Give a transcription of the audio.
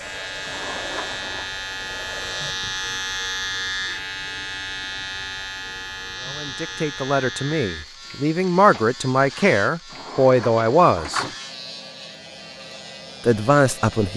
And dictate the letter to me, leaving Margaret to my care, boy though I was. The advanced upon